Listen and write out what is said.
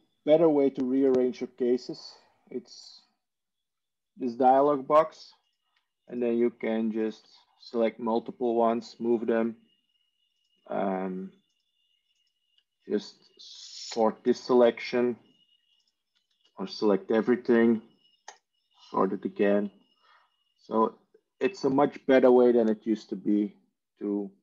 better way to rearrange your cases. It's this dialog box, and then you can just select multiple ones, move them, just sort this selection, or select everything, sort it again. So it's a much better way than it used to be to